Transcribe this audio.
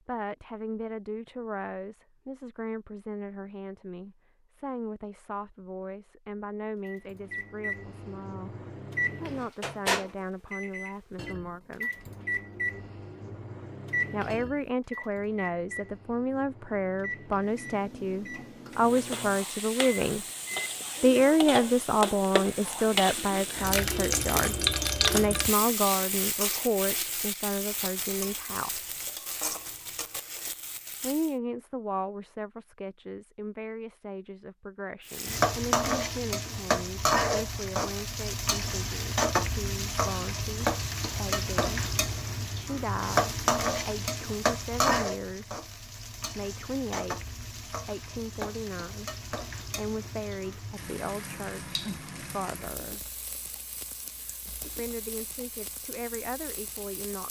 But, having bid adieu to Rose, Mrs. Graham presented her hand to me, saying with a soft voice, and by no means a disagreeable smile, "Let not the sun go down upon your wrath, Mr. Markham." Now every antiquary knows that the formula of prayer, bono statu, always refers to the living. The area of this oblong is filled up by a crowded churchyard, and a small garden or court in front of the clergyman's house. Leaning against the wall were several sketches in various stages of progression, and a few finished paintings, mostly of landscapes and figures. She died, aged 27 years, May 28, 1849, and was buried at the Old Church, Scarborough. Render the incentive to every other equally